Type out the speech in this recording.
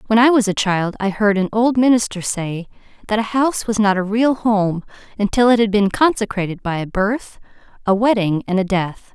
When I was a child, I heard an old minister say that a house was not a real home until it had been consecrated by a birth, a wedding, and a death.